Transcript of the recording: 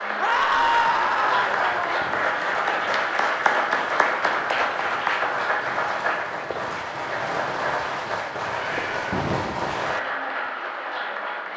(no speech)